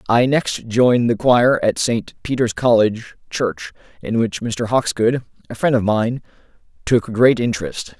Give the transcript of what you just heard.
I next joined the choir at St. Peter's College Church, in which Mr. Hawksgood, a friend of mine, took great interest.